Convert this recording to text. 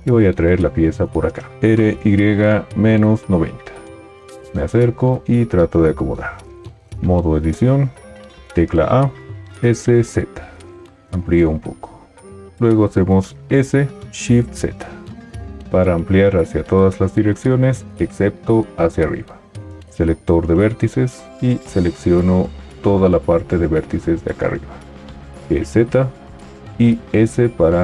y voy a traer la pieza por acá. RY-90. Me acerco y trato de acomodar. Modo edición, tecla A, SZ. Amplío un poco. Luego hacemos S, Shift Z. Para ampliar hacia todas las direcciones, excepto hacia arriba. Selector de vértices y selecciono toda la parte de vértices de acá arriba. Z y S para